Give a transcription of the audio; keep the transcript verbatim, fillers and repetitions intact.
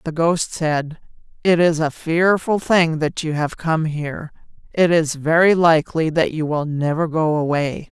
The ghost said, "It is a fearful thing that you have come here. It is very likely that you will never go away."